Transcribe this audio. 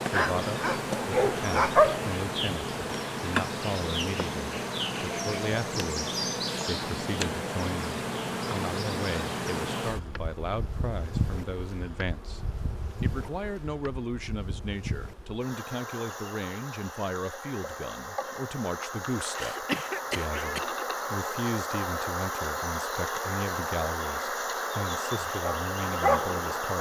Bravado and the lieutenant did not follow immediately, but shortly afterwards they proceeded to join them. On their way, they were startled by loud cries from those in advance. It required no revolution of his nature to learn to calculate the range and fire a field gun, or to march the goose step. Diego refused even to enter or inspect any of the galleries, and insisted on remaining on board his car